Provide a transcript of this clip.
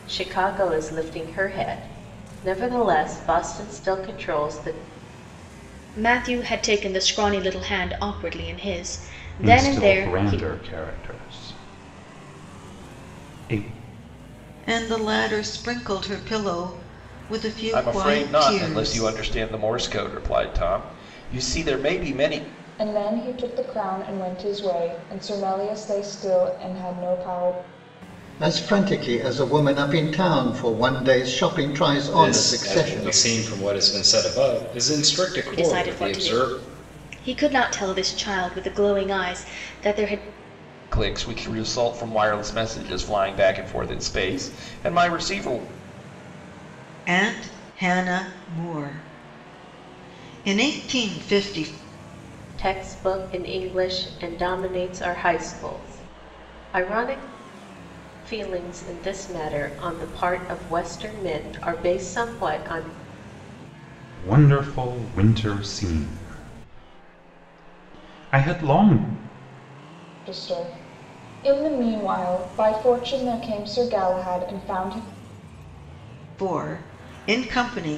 Chicago is lifting her head. Nevertheless, Boston still controls the... Matthew had taken the scrawny little hand awkwardly in his. Then and there grander characters. And the latter sprinkled her pillow with a few quiet tears. I'm afraid not, unless you understand the Morse code, replied Tom. You see, there may be many... And then he took the crown and went his way, and Sir Melias lay still and had no power. As frantically as a woman up in town for one day's shopping tries on a succession. As can be seen from what has been said above, is in strict accord with the observer. He could not tell this child with the glowing eyes that there had... clicks which result from wireless messages flying back and forth in space, and my receiver... Aunt Hannah Moore. In 1850... textbook in English and dominates our high schools. Ironic feelings in this matter on the part of Western men are based somewhat on wonderful winter scene. I had long disturbed. In the meanwhile, by fortune there came Sir Galahad and found him. For, in company